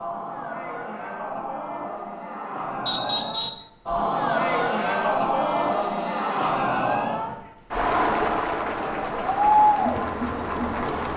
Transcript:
(no speech)